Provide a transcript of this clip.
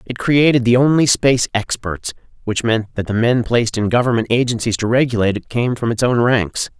It created the only space experts, which meant that the men placed in government agencies to regulate it came from its own ranks.